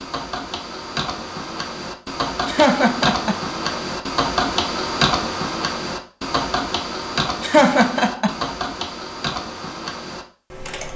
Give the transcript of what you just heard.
(no speech)